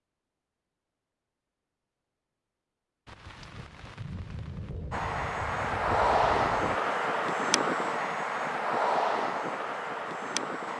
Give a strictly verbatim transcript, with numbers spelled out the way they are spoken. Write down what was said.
(no speech)